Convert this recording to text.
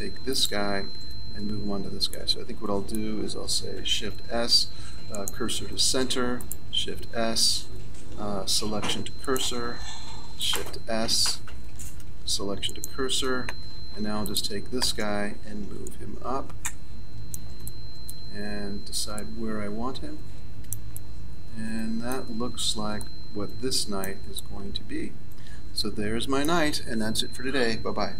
take this guy and move him onto this guy. So I think what I'll do is I'll say Shift S, cursor to center, Shift S, selection to cursor, Shift S, selection to cursor, and now I'll just take this guy and move him up and decide where I want him. And that looks like what this knight is going to be. So there's my knight, and that's it for today. Bye-bye.